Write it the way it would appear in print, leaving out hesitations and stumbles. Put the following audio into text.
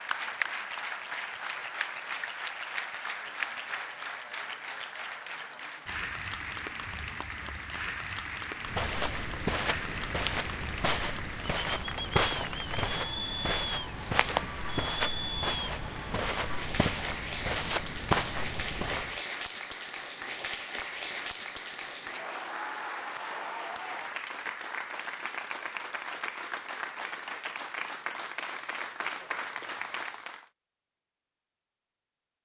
(no speech)